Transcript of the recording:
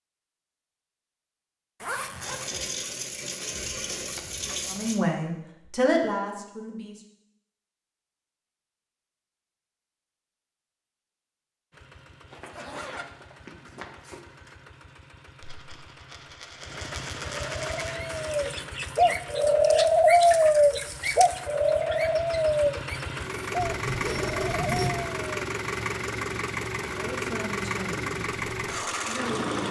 Way, till at last, when the beast